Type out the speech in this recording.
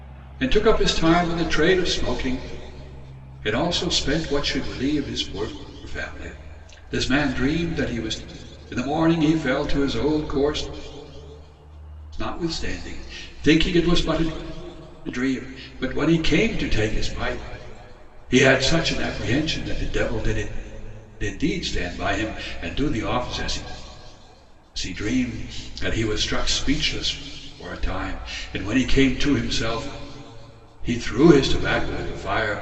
and took up his time in the trade of smoking, and also spent what should relieve his poor family. This man dreamed that in the morning he fell to his old course, notwithstanding, thinking it was but a dream. But when he came to take his pipe, he had such an apprehension that the devil did indeed stand by him and do the office as he dreamed, that he was struck speechless for a time, and when he came to himself, he threw his tobacco in the fire,